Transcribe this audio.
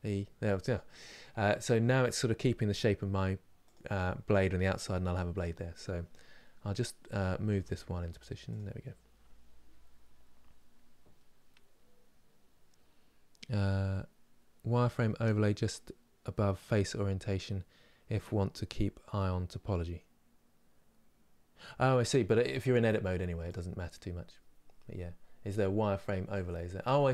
So now it's sort of keeping the shape of my blade on the outside, and I'll have a blade there. So I'll just move this one into position. There we go. Wireframe overlay just above face orientation if want to keep eye on topology. Oh, I see, but if you're in edit mode anyway, it doesn't matter too much. But yeah, is there wireframe overlays there? Oh,